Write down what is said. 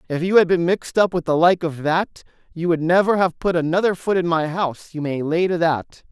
If you had been mixed up with the like of that, you would never have put another foot in my house, you may lay to that.